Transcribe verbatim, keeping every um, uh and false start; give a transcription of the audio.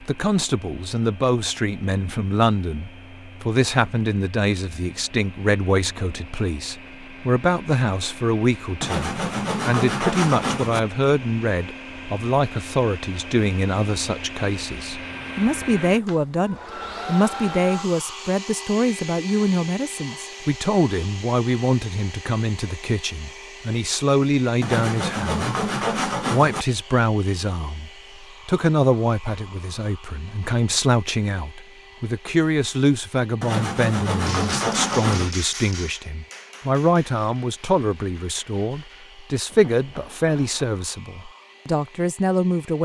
The constables and the Bow Street men from London, for this happened in the days of the extinct red waistcoated police, were about the house for a week or two, and did pretty much what I have heard and read of like authorities doing in other such cases. It must be they who have done it. It must be they who have spread the stories about you and your medicines. We told him why we wanted him to come into the kitchen, and he slowly laid down his hand, wiped his brow with his arm, took another wipe at it with his apron, and came slouching out, with a curious loose vagabond bend in the knees that strongly distinguished him. My right arm was tolerably restored, disfigured but fairly serviceable. The doctor, as Nello moved away